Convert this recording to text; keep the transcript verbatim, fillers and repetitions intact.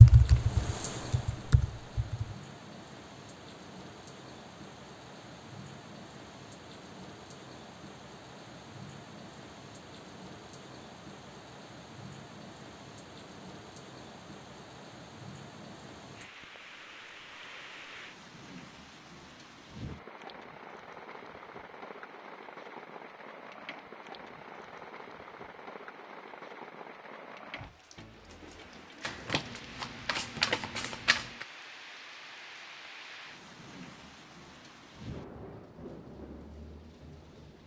(no speech)